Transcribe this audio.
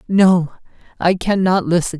No, I cannot listen.